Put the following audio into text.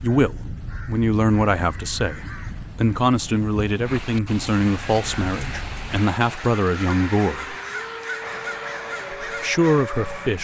You will, when you learn what I have to say. Then Coniston related everything concerning the false marriage and the half-brother of young Gore. Sure of her fish